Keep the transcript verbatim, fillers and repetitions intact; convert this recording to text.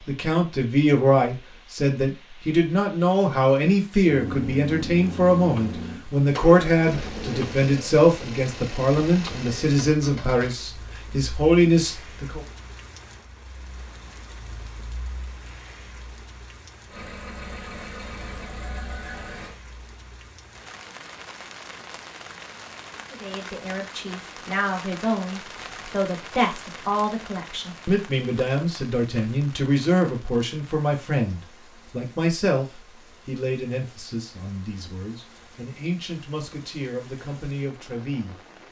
The Count de Villeroy said that he did not know how any fear could be entertained for a moment when the court had to defend itself against the Parliament and the citizens of Paris. His Holiness the Count. The Arab chief, now his own, though the best of all the collection. Permit me, madame, said D'Artagnan, to reserve a portion for my friend. Like myself, he laid an emphasis on these words, an ancient musketeer of the Company of Tréville.